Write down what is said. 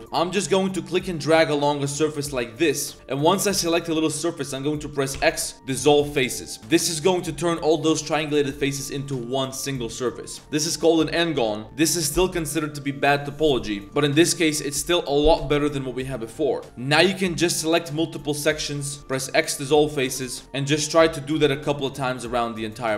I'm just going to click and drag along a surface like this, and once I select a little surface, I'm going to press X, dissolve faces. This is going to turn all those triangulated faces into one single surface. This is called an n-gon. This is still considered to be bad topology, but in this case, it's still a lot better than what we had before. Now you can just select multiple sections, press X, dissolve faces, and just try to do that a couple of times around the entire